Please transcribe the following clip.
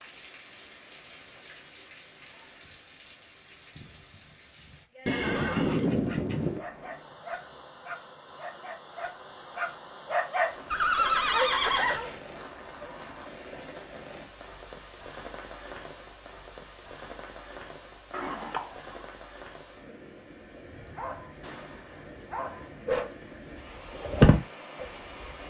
(no speech)